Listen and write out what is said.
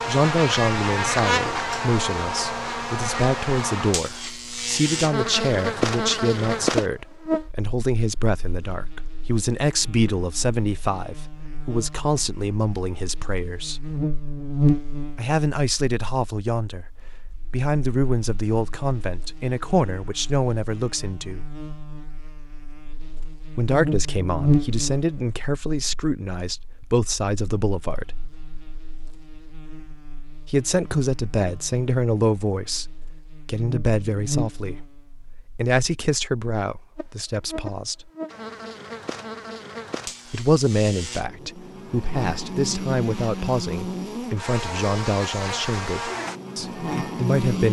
Jean Valjean remained silent, motionless, with his back towards the door, seated on the chair from which he had not stirred, and holding his breath in the dark. He was an ex-beadle of 75, who was constantly mumbling his prayers. I have an isolated hovel yonder, behind the ruins of the old convent, in a corner which no one ever looks into. When darkness came on, he descended and carefully scrutinized both sides of the boulevard. He had sent Cosette to bed, saying to her in a low voice, "Get into bed very softly." And as he kissed her brow, the steps paused. It was a man, in fact, who passed, this time without pausing, in front of Jean Valjean's chamber. It might have been